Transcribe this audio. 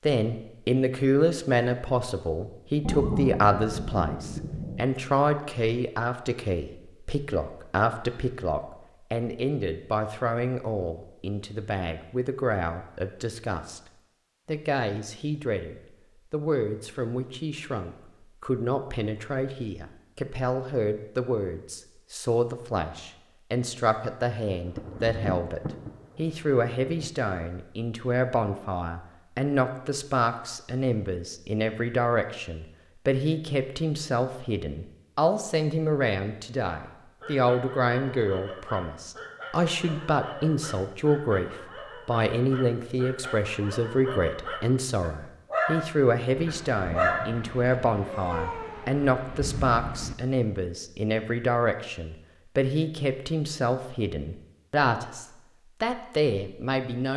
Then, in the coolest manner possible, he took the other's place, and tried key after key, picklock after picklock, and ended by throwing all into the bag with a growl of disgust. The gaze he dreaded, the words from which he shrunk, could not penetrate here. Capel heard the words, saw the flash, and struck at the hand that held it. He threw a heavy stone into our bonfire, and knocked the sparks and embers in every direction, but he kept himself hidden. "I'll send him around today," the older Graham girl promised. "I should but insult your grief by any lengthy expressions of regret and sorrow." He threw a heavy stone into our bonfire, and knocked the sparks and embers in every direction, but he kept himself hidden. Artis, that there may be no